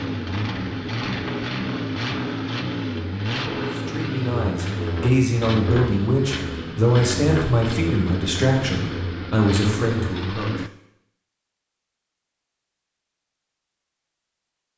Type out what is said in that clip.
Streaming eyes gazing on the building which, though I stamped my feet in my distraction, I was afraid to approach.